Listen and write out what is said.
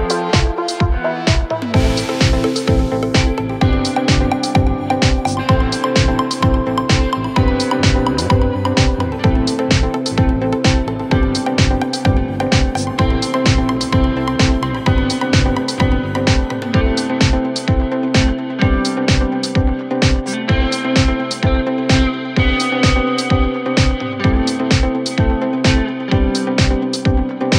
(no speech)